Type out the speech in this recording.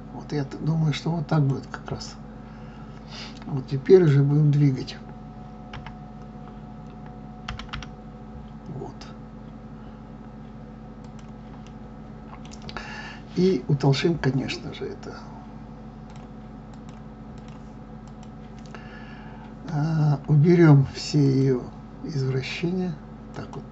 Вот я думаю, что вот так будет как раз. Вот теперь уже будем двигать. Вот. И утолщим, конечно же, это. Уберем все ее извращения. Так вот.